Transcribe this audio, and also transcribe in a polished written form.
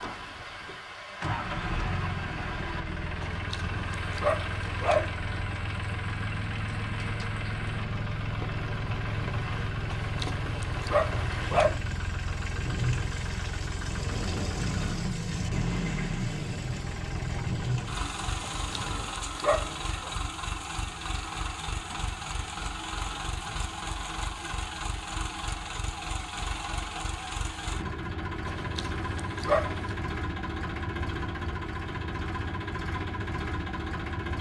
(no speech)